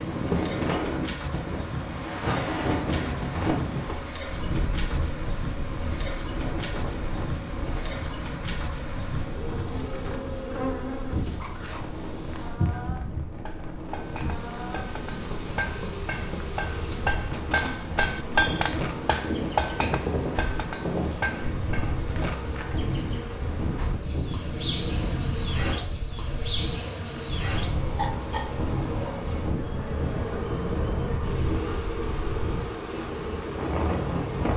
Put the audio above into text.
(no speech)